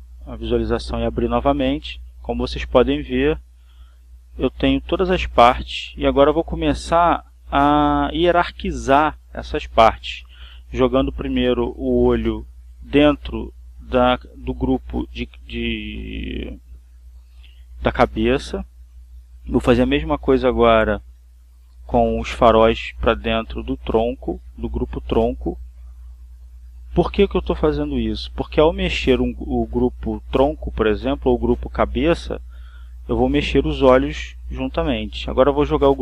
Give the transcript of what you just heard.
a visualização e abrir novamente. Como vocês podem ver, eu tenho todas as partes e agora eu vou começar a hierarquizar essas partes, jogando primeiro o olho dentro do grupo da cabeça. Vou fazer a mesma coisa agora com os faróis para dentro do tronco, do grupo tronco. Por que eu estou fazendo isso? Porque ao mexer o grupo tronco, por exemplo, ou o grupo cabeça, eu vou mexer os olhos juntamente. Agora eu vou jogar o